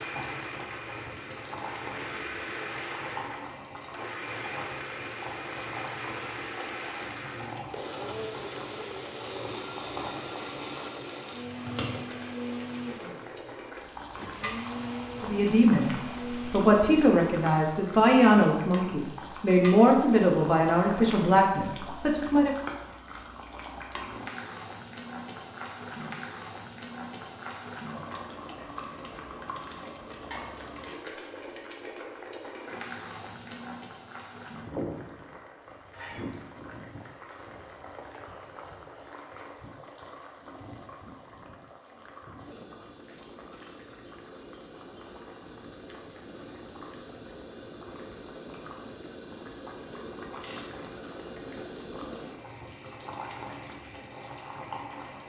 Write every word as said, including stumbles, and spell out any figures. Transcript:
A demon, but what Tito recognized as Vaiano's monkey, made more formidable by an artificial blackness, such as might have...